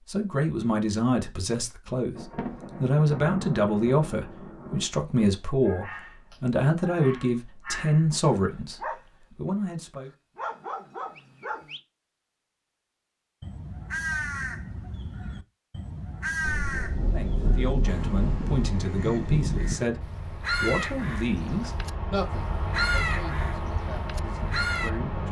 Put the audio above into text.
So great was my desire to possess the clothes that I was about to double the offer, which struck me as poor, and add that I would give 10 sovereigns. But when I had spoken... The old gentleman, pointing to the gold pieces, said, "What are these?" "Nothing.